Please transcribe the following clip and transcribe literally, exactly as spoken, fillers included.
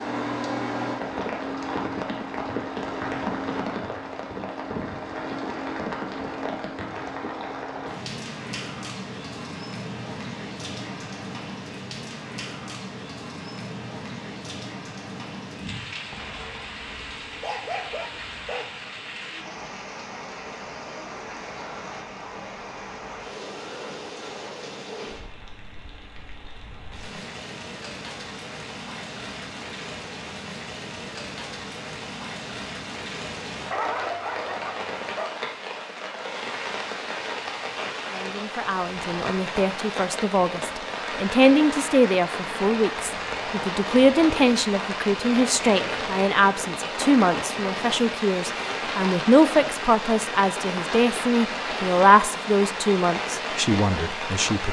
For Allington on the thirty-first of August, intending to stay there for four weeks, with the declared intention of recruiting his strength by an absence of two months from official tours, and with no fixed purpose as to his destiny for the last of those two months. She wondered as she